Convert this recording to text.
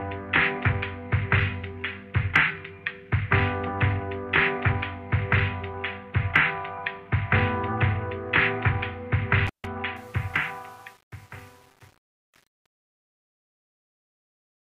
(no speech)